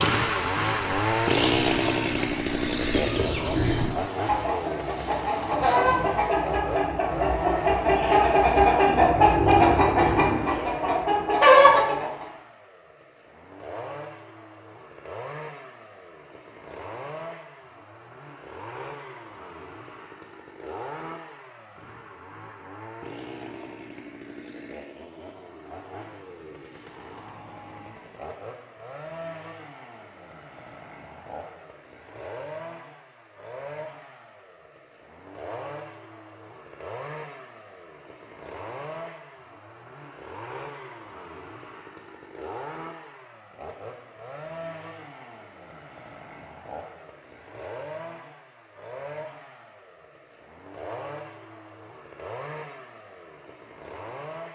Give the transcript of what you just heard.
(no speech)